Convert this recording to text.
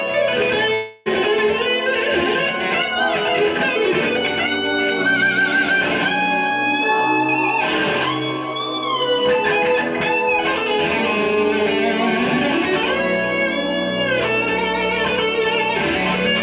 (no speech)